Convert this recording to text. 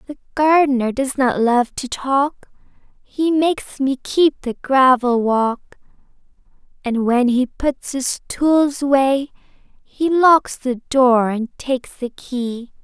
The gardener does not love to talk. He makes me keep the gravel walk. And when he puts his tools away, he locks the door and takes the key.